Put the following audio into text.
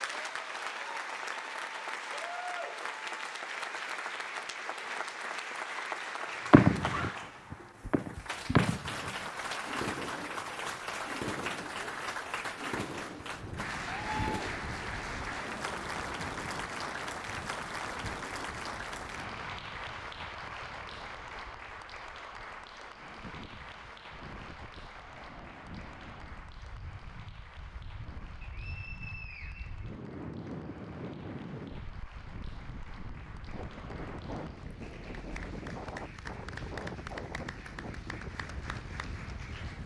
(no speech)